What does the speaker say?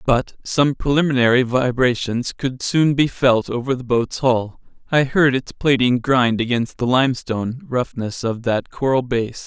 But some preliminary vibrations could soon be felt over the boat's hull. I heard its plating grind against the limestone roughness of that coral base.